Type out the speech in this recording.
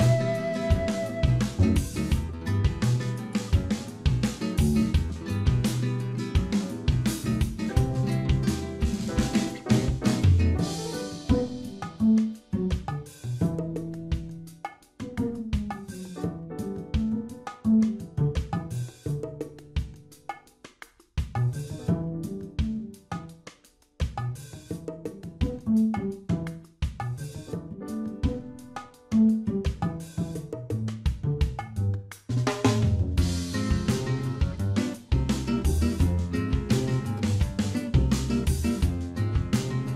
(no speech)